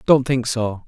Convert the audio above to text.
Don't think so.